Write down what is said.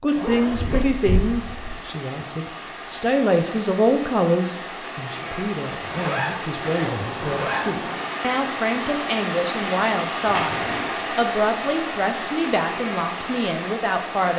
"Good things, pretty things," she answered. "Stay laces of all colours," and she pulled out one which was woven of bright silk. Now frantic anguish and wild sobs abruptly thrust me back and locked me in without farther